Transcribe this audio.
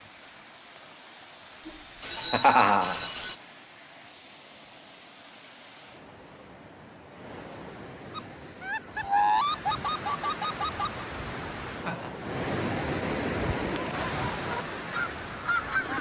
(no speech)